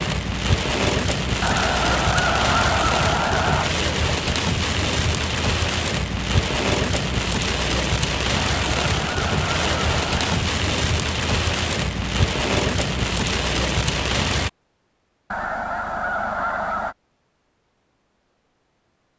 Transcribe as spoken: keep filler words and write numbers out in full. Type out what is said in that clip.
(no speech)